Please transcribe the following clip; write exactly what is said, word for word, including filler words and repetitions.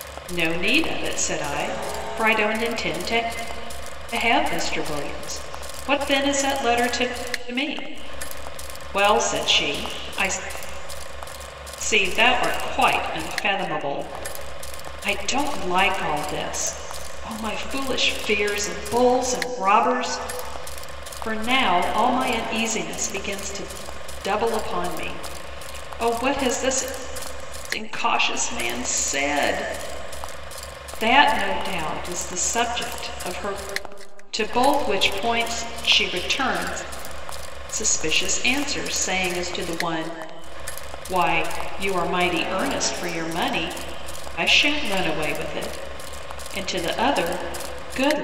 No need of it, said I, for I don't intend to have Mister Williams. What then is that letter to, to me? Well, said she, I see thou art quite unfathomable. I don't like all this, all my foolish fears of bulls and robbers. For now all my uneasiness begins to double upon me. Oh, what has this incautious man said? That, no doubt, is the subject of her, to both which points she returns suspicious answers, saying as to the one, Why, you are mighty earnest for your money. I shan't run away with it. And to the other, Good